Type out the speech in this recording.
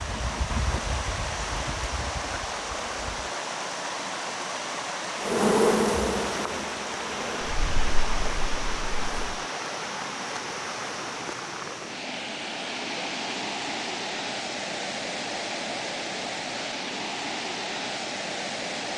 (no speech)